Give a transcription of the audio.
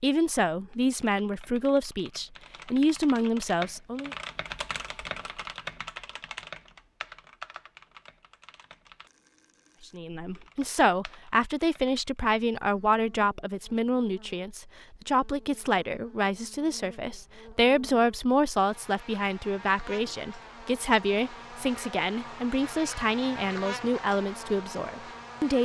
Even so, these men were frugal of speech, and used among themselves only... them. And so, after they finish depriving our water drop of its mineral nutrients, the droplet gets lighter, rises to the surface, there absorbs more salts left behind through evaporation, gets heavier, sinks again, and brings those tiny animals new elements to absorb.